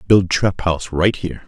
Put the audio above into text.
build trap house right here.